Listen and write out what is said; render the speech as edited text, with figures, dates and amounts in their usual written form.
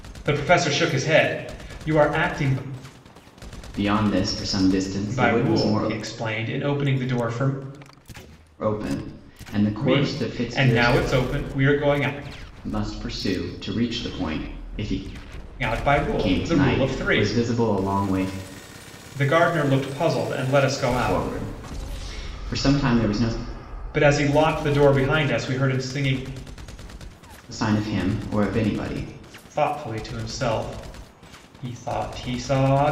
The professor shook his head. You are acting beyond this for some distance. By rule, he explained, in opening the door for open. And the course that fits and now it's open. We are going out. Must pursue to reach the point. If he out by rule, the rule of 3 was visible a long way. The gardener looked puzzled and let us go out. Forward. For some time there was no. But as he locked the door behind us, we heard him singing. A sign of him or of anybody. Thoughtfully to himself, he thought he saw